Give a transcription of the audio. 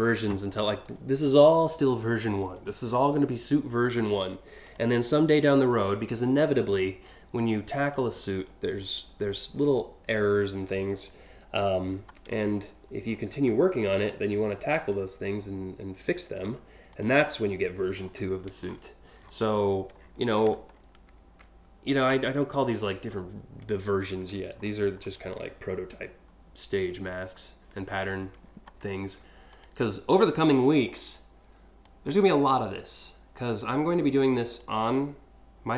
versions until like, this is all still version 1. This is all going to be suit version 1. And then someday down the road, because inevitably when you tackle a suit, there's little errors and things. And if you continue working on it, then you want to tackle those things and fix them. And that's when you get version 2 of the suit. So, I don't call these like the versions yet. These are just kind of like prototype stage masks and pattern things. Because over the coming weeks, there's going to be a lot of this. Because I'm going to be doing this on